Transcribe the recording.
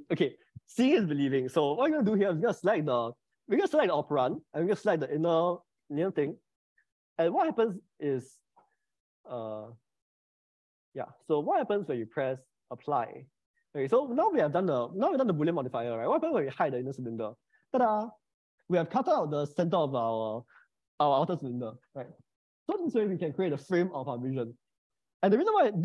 Okay, seeing is believing. So what I'm going to do here, we're going to select the operand, and we're going to select the inner thing. And what happens is, so what happens when you press apply? Okay, so now we've done the Boolean modifier, right? What happens when we hide the inner cylinder? Ta-da! We have cut out the center of our outer cylinder, right? So this way we can create a frame of our vision. And the reason why